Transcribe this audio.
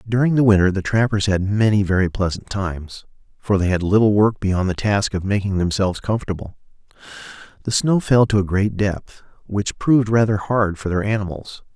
During the winter, the trappers had many very pleasant times, for they had little work beyond the task of making themselves comfortable. The snow fell to a great depth, which proved rather hard for their animals,